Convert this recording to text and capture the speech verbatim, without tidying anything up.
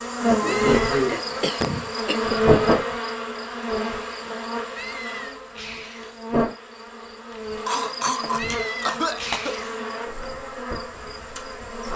(no speech)